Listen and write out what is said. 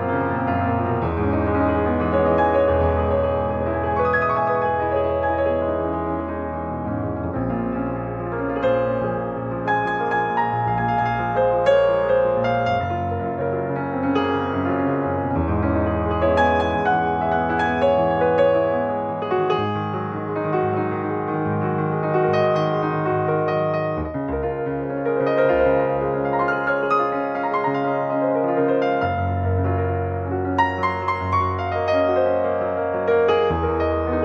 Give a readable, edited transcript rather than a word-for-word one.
(no speech)